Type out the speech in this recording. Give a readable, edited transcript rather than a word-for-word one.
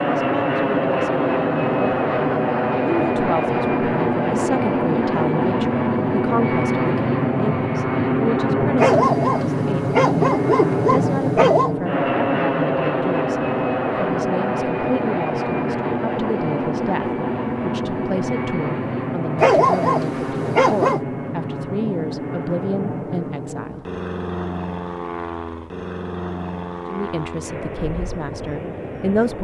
was mandatory high school. Louis XII was remembered for his second great Italian victory, the conquest of the Kingdom of Naples, in which his predecessor, Francis VIII, designated the forever Jews, for his name is completely lost in history up to the day of his death, which took place at Tours on the 9th of November 1504, after 3 years of oblivion and exile. In the interests of the king his master, in those